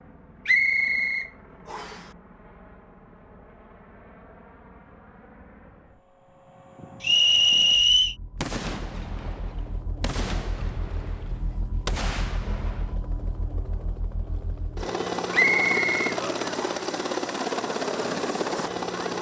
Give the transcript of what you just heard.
(no speech)